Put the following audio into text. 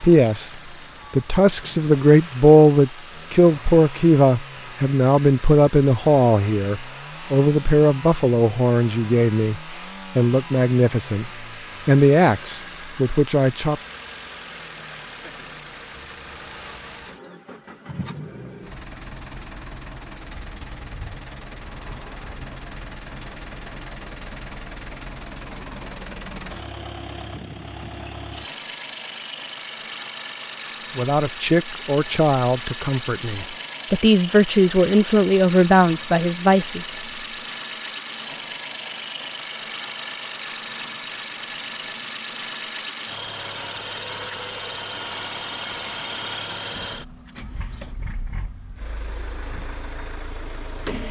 P.S. The tusks of the great bull that killed poor Kiva have now been put up in the hall here, over the pair of buffalo horns you gave me, and look magnificent. And the axe with which I chopped... without a chick or child to comfort me. But these virtues were infinitely overbalanced by his vices.